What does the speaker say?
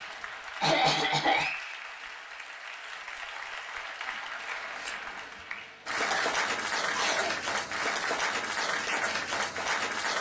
(no speech)